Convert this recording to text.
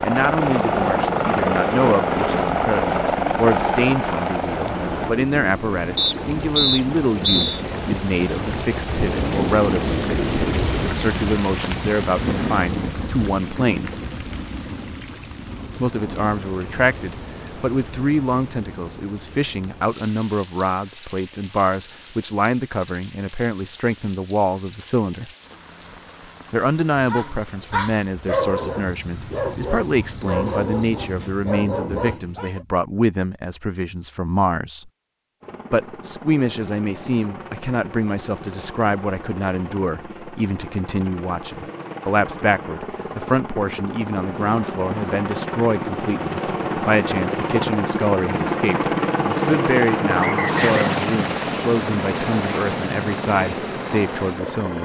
And not only did the Martians either not know of, which is incredible, or abstain from the wheel, but in their apparatus singularly little use is made of the fixed pivot or relatively fixed pivot, with circular motions thereabout confined to one plane. Most of its arms were retracted, but with 3 long tentacles it was fishing out a number of rods, plates, and bars which lined the covering and apparently strengthened the walls of the cylinder. Their undeniable preference for men as their source of nourishment is partly explained by the nature of the remains of the victims they had brought with them as provisions from Mars. But, squeamish as I may seem, I cannot bring myself to describe what I could not endure, even to continue watching. Collapsed backward, the front portion, even on the ground floor, had been destroyed completely. By a chance, the kitchen and scullery had escaped, and stood buried now under soil and ruins, closed in by tons of earth on every side, save toward the cylinder.